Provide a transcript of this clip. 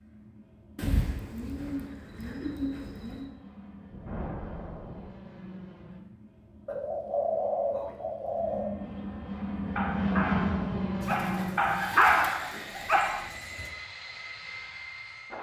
(no speech)